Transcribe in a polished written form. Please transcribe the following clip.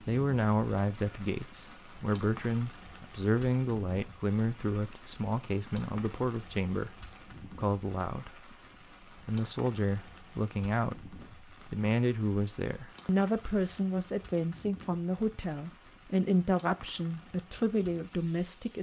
They were now arrived at the gates, where Bertrand, observing the light glimmer through a small casement of the portal chamber, called aloud; and the soldier, looking out, demanded who was there. Another person was advancing from the hotel. An interruption, a trivial domestic